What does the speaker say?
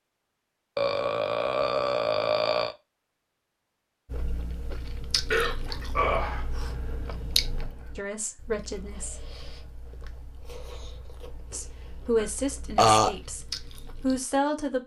Wretchedness. Who assist in escapes, who sell to the